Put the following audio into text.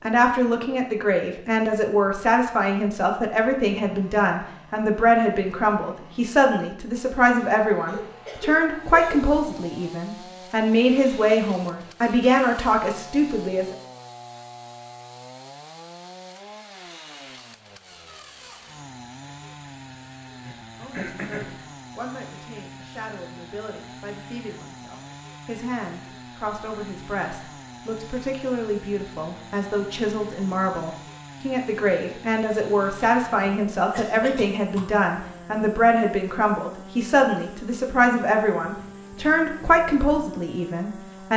And after looking at the grave, and as it were satisfying himself that everything had been done and the bread had been crumbled, he suddenly, to the surprise of everyone, turned, quite composedly even, and made his way homeward. I began our talk as stupidly as one might retain a shadow of nobility by deceiving oneself. His hand, crossed over his breast, looked particularly beautiful, as though chiseled in marble. Looking at the grave, and as it were satisfying himself that everything had been done and the bread had been crumbled, he suddenly, to the surprise of everyone, turned, quite composedly even,